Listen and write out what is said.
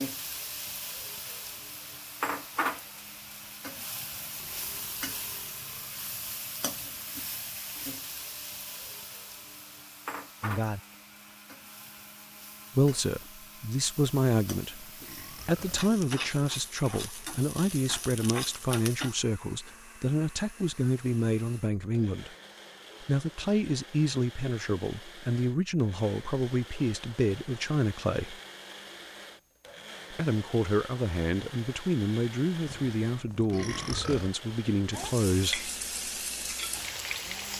God. Well, sir, this was my argument. At the time of the Chartist trouble, an idea spread amongst financial circles that an attack was going to be made on the Bank of England. Now, the clay is easily penetrable, and the original hole probably pierced a bed of china clay. Adam caught her other hand, and between them they drew her through the outer door which the servants were beginning to close.